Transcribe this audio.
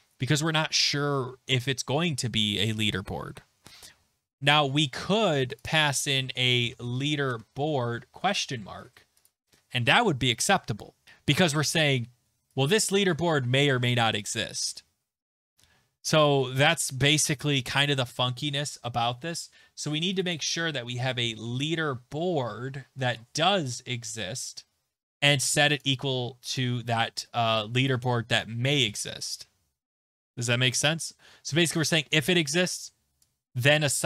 because we're not sure if it's going to be a leaderboard. Now, we could pass in a leaderboard ? And that would be acceptable because we're saying, well, this leaderboard may or may not exist. So that's basically kind of the funkiness about this. So we need to make sure that we have a leaderboard that does exist and set it equal to that leaderboard that may exist. Does that make sense? So basically we're saying if it exists, then a